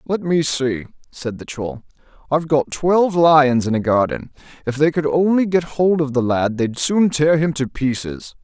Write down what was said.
"Let me see," said the Troll. "I've got 12 lions in a garden. If they could only get hold of the lad, they'd soon tear him to pieces."